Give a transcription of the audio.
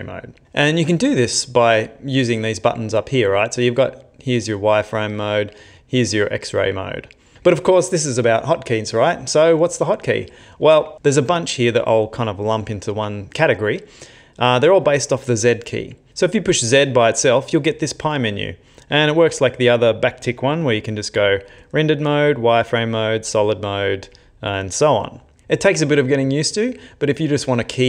mode. And you can do this by using these buttons up here, right? So you've got, here's your wireframe mode, here's your X-ray mode. But of course, this is about hotkeys, right? So what's the hotkey? Well, there's a bunch here that I'll kind of lump into one category. They're all based off the Z key. So if you push Z by itself, you'll get this pie menu. And it works like the other backtick one where you can just go rendered mode, wireframe mode, solid mode, and so on. It takes a bit of getting used to, but if you just want to key